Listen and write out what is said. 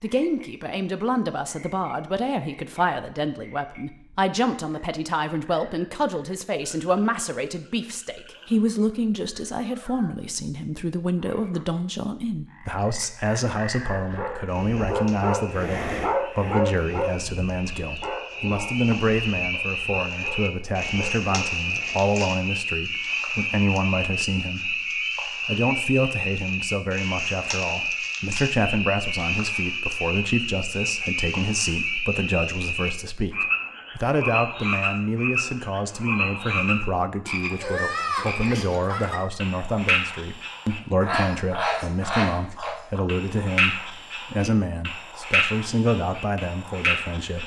The gamekeeper aimed a blunderbuss at the bard, but ere he could fire the deadly weapon, I jumped on the petty tyrant whelp and cudgelled his face into a macerated beefsteak. He was looking just as I had formerly seen him through the window of the Donjon Inn. The House, as the House of Parliament, could only recognize the verdict of the jury as to the man's guilt. He must have been a brave man for a foreigner to have attacked Mr. Bonteen all alone in the street, when anyone might have seen him. I don't feel to hate him so very much after all. Mr. Chaffanbrass was on his feet before the Chief Justice had taken his seat, but the judge was the first to speak. Without a doubt, the man Melius had caused to be made for him in Prague a key which would open the door of the house in Northumberland Street. Lord Cantrip and Mr. Monk had alluded to him as a man, specially singled out by them for their friendship.